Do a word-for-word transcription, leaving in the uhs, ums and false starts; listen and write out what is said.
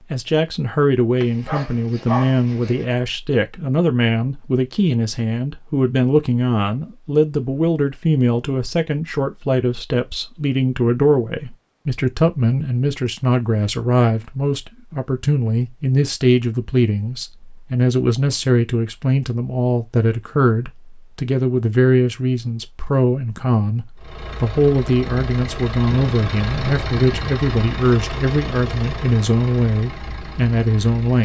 As Jackson hurried away in company with the man with the ash stick, another man, with a key in his hand, who had been looking on, led the bewildered female to a second short flight of steps leading to a doorway. Mister Tupman and Mister Snodgrass arrived, most opportunely, in this stage of the pleadings, and as it was necessary to explain to them all that had occurred, together with the various reasons pro and con, the whole of the arguments were gone over again, after which everybody urged every argument in his own way and at his own length.